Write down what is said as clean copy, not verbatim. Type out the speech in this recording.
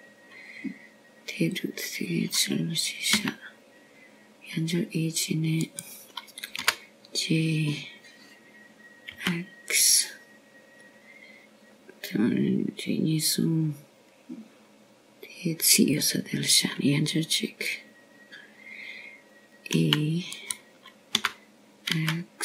天主自己赤露膝下，沿着一级内 G X 第su Tiziusa del Shanianger Chick E X